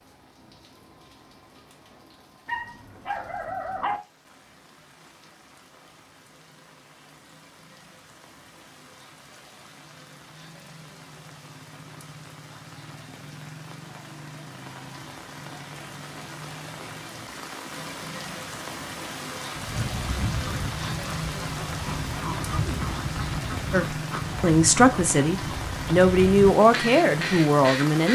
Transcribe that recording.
Struck the city, nobody knew or cared who were aldermen anyway.